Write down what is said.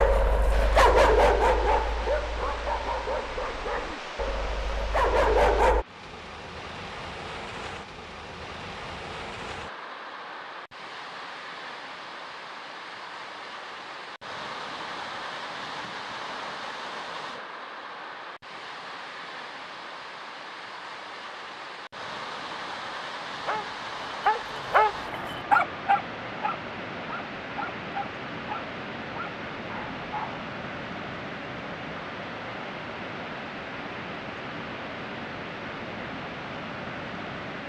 (no speech)